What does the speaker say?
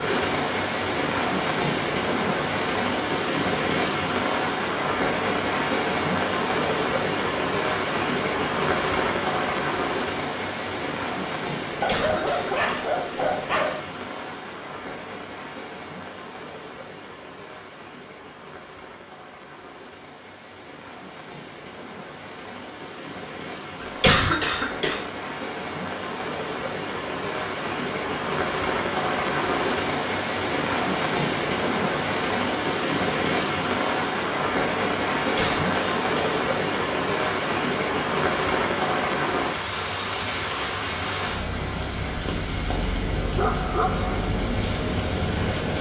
(no speech)